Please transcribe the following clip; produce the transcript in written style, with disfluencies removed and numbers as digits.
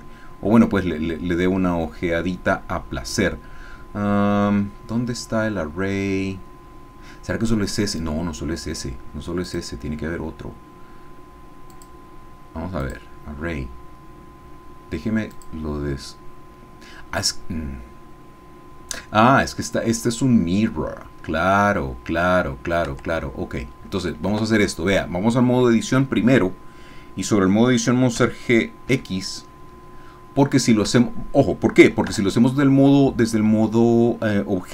o bueno, pues le dé una ojeadita a placer. ¿Dónde está el array? ¿Será que solo es ese? No, no solo es ese. No solo es ese, tiene que haber otro. Vamos a ver. Array. Déjeme lo des... es que este es un mirror. Claro. Ok, entonces vamos a hacer esto. Vea, vamos al modo de edición primero. Y sobre el modo de edición vamos a hacer GX. Porque si lo hacemos... Ojo, ¿por qué? Porque si lo hacemos desde el modo objeto,